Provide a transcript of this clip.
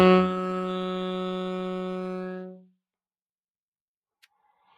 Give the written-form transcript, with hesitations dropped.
(no speech)